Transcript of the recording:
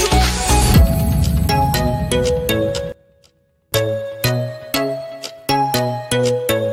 (no speech)